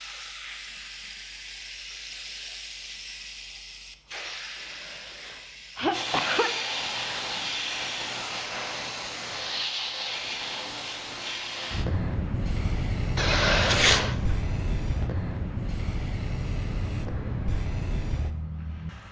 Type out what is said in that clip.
(no speech)